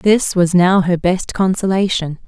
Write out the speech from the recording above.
This was now her best consolation.